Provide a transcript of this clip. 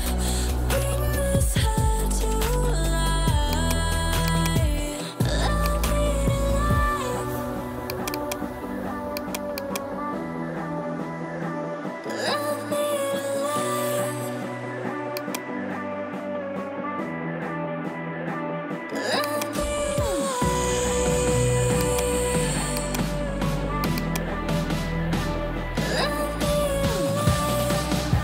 (no speech)